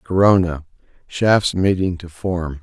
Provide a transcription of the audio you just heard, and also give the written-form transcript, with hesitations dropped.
Corona. Shafts mating to form.